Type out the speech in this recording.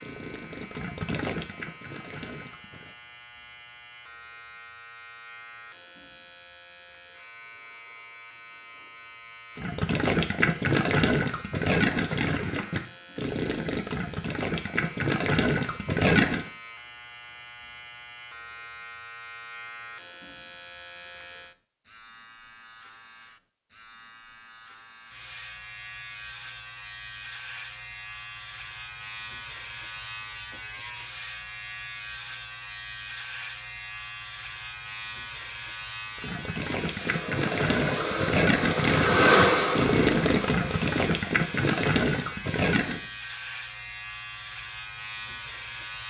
(no speech)